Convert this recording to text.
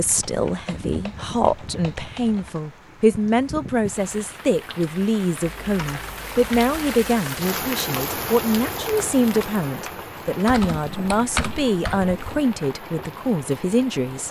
Still heavy, hot and painful, his mental processes thick with lees of coma. But now he began to appreciate what naturally seemed apparent, that Lanyard must be unacquainted with the cause of his injuries.